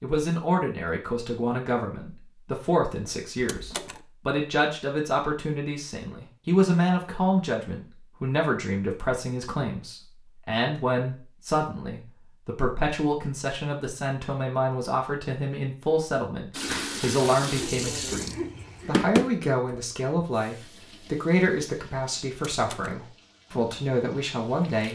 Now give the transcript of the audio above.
It was an ordinary Costaguana government, the 4th in 6 years, but it judged of its opportunities sanely. He was a man of calm judgment who never dreamed of pressing his claims. And when, suddenly, the perpetual concession of the San Tome mine was offered to him in full settlement, his alarm became extreme. The higher we go in the scale of life, the greater is the capacity for suffering. To know that we shall one day